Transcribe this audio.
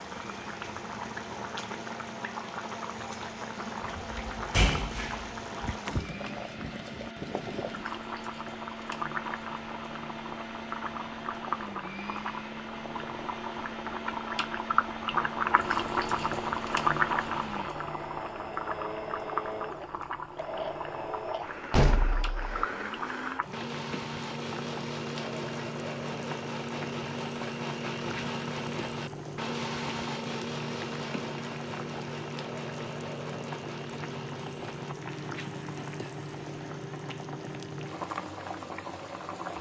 (no speech)